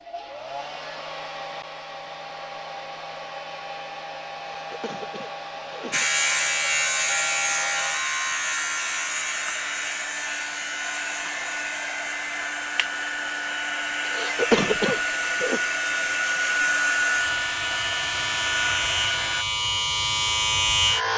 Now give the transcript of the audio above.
(no speech)